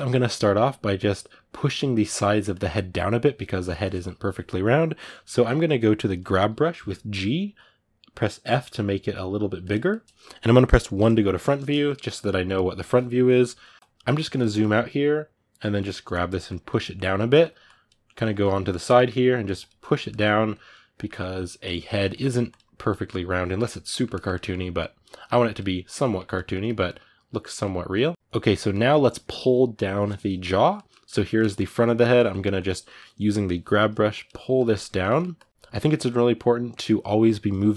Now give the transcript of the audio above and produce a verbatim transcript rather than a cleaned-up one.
I'm going to start off by just pushing the sides of the head down a bit because the head isn't perfectly round. So I'm going to go to the grab brush with G, press F to make it a little bit bigger, and I'm going to press one to go to front view just so that I know what the front view is. I'm just going to zoom out here and then just grab this and push it down a bit. Kind of go onto the side here and just push it down because a head isn't perfectly round unless it's super cartoony, but I want it to be somewhat cartoony but looks somewhat real. Okay, so now let's pull down the jaw. So here's the front of the head. I'm gonna just, using the grab brush, pull this down. I think it's really important to always be moving